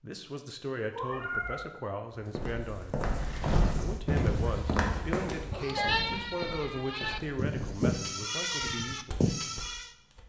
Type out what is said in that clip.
This was the story I told to Professor Quarles and his granddaughter. I went to him at once, feeling that the case was just one of those in which his theoretical method was likely to be useful.